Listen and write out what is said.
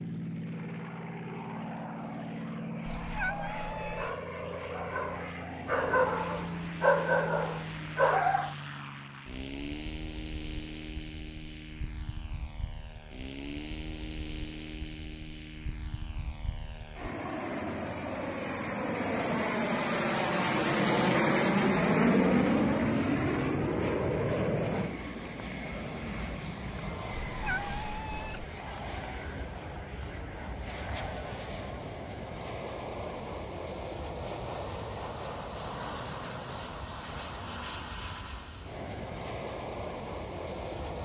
(no speech)